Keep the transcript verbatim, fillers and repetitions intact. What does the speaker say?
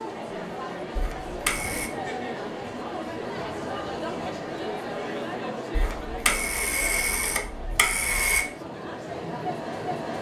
(no speech)